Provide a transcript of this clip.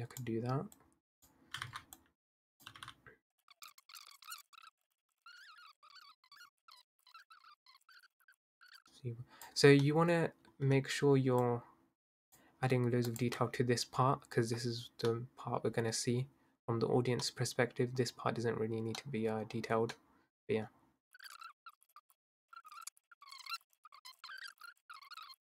I could do that. So you want to make sure you're adding loads of detail to this part, because this is the part we're going to see from the audience perspective. This part doesn't really need to be detailed, but yeah.